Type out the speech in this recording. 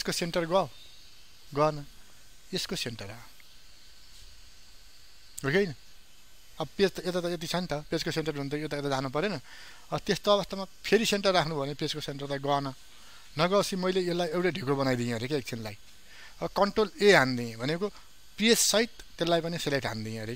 यसको centre gun यसको centre हो कि हैन अब पेज त यता त यति छ नि त पेजको सेन्टर हुन त यता जानु परेन त्यस्तो अवस्थामा फेरि सेन्टर राख्नु भने पेजको सेन्टरलाई नगएपछि मैले यसलाई एउटै ढिको बनाइदिएँ अरे के एकछिनलाई कन्ट्रोल ए हान्दिएँ भनेको पेज सहित त्यसलाई पनि सिलेक्ट हान्दिएँ अरे